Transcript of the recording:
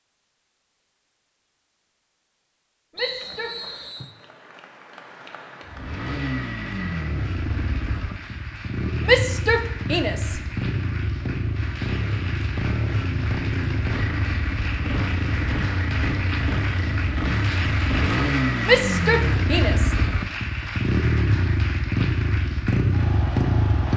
Mr. Penis. Mr. Penis.